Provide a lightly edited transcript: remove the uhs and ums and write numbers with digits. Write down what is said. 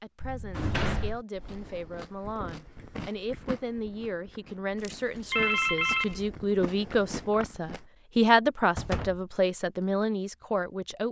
At present, the scale dipped in favor of Milan, and if within the year he could render certain services to Duke Ludovico Sforza, he had the prospect of a place at the Milanese court which